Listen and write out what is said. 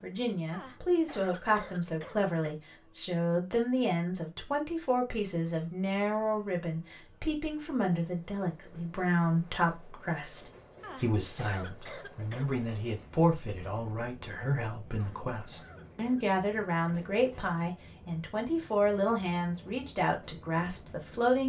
Virginia, pleased to have caught them so cleverly, showed them the ends of 24 pieces of narrow ribbon peeping from under the delicately brown top crust. He was silent, remembering that he had forfeited all right to her help in the quest, and gathered around the great pie, and 24 little hands reached out to grasp the floating